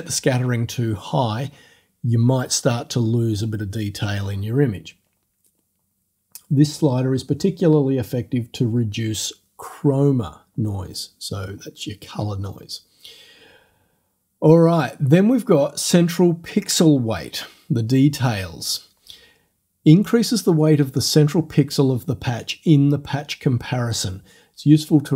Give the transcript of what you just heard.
the scattering too high, you might start to lose a bit of detail in your image. This slider is particularly effective to reduce chroma noise, so that's your color noise. All right, then we've got central pixel weight, the details. Increases the weight of the central pixel of the patch in the patch comparison. It's useful to